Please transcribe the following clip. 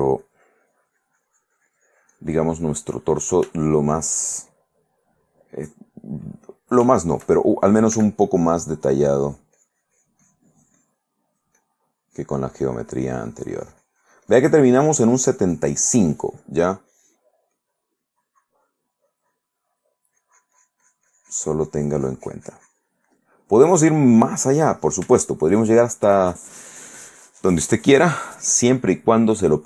digamos, nuestro torso pero al menos un poco más detallado que con la geometría anterior. Vea que terminamos en un 75, ¿ya? Solo téngalo en cuenta. Podemos ir más allá, por supuesto. Podríamos llegar hasta donde usted quiera, siempre y cuando se lo